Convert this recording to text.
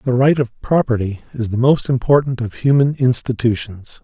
The right of property is the most important of human institutions.